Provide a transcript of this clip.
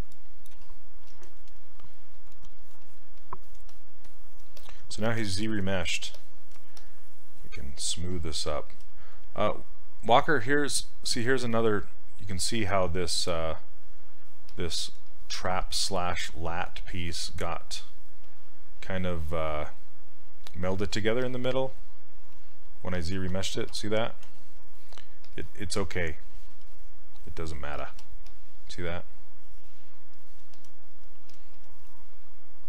So now he's Z-remeshed. We can smooth this up. Walker, here's another. You can see how this this trap/lat piece got kind of melded together in the middle when I Z-remeshed it. See that? It's okay. It doesn't matter. See that?